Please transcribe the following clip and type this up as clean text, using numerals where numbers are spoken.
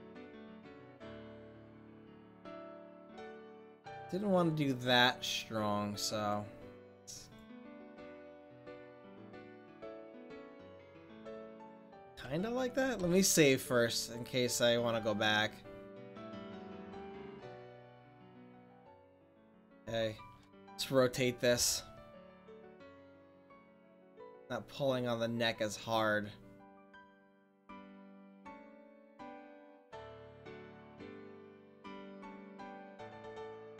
Didn't want to do that strong, so... Kinda like that? Let me save first, in case I want to go back. Okay, let's rotate this. Not pulling on the neck as hard.